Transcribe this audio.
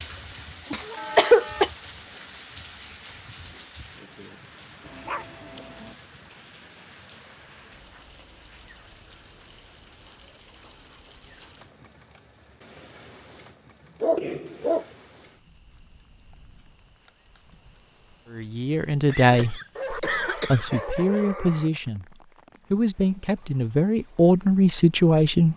Okay. For a year and a day, a superior position, who was being kept in a very ordinary situation